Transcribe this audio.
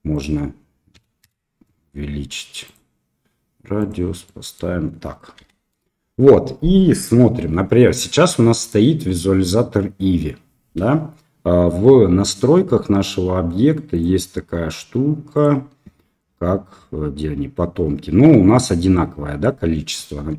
можно увеличить радиус, поставим так. Вот, и смотрим, например, сейчас у нас стоит визуализатор Eevee, да? В настройках нашего объекта есть такая штука, как где они, потомки. Ну, у нас одинаковое, да, количество.